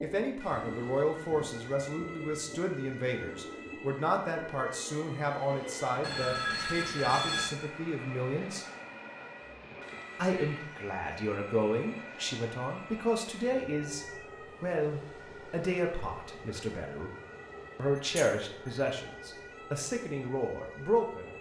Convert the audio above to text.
If any part of the royal forces resolutely withstood the invaders, would not that part soon have on its side the patriotic sympathy of millions? I am glad you're going, she went on, because today is, well, a day apart, Mr. Beru. Her cherished possessions. A sickening roar, broken